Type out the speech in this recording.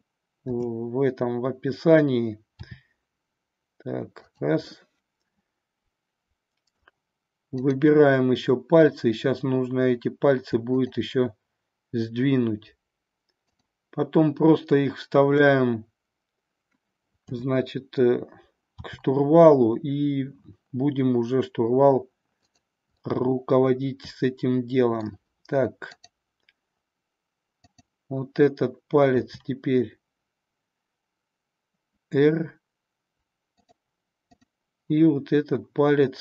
в описании. Так, раз. Выбираем еще пальцы. Сейчас нужно эти пальцы будет еще сдвинуть. Потом просто их вставляем, значит, к штурвалу и будем уже штурвал руководить с этим делом. Так, вот этот палец теперь R и вот этот палец